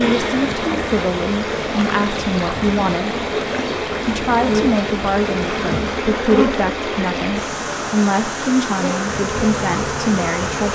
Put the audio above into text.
He received him civilly, and asked him what he wanted. He tried to make a bargain with her, but could effect nothing, unless King Charming would consent to marry Trouble.